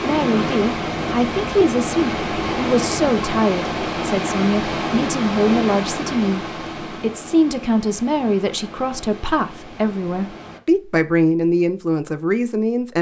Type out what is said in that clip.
"Mary, dear, I think he is asleep. He was so tired," said Sónya, meeting her in the large sitting room. It seemed to Countess Mary that she crossed her path everywhere. By bringing in the influence of reasonings and